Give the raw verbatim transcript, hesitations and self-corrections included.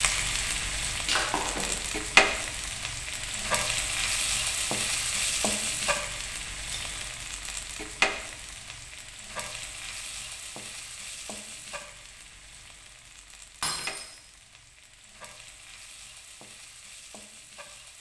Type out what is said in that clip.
(no speech)